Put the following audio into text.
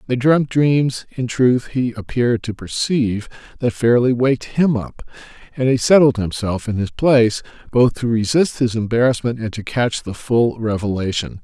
The dreamt dreams, in truth, he appeared to perceive, that fairly waked him up, and he settled himself in his place, both to resist his embarrassment and to catch the full revelation.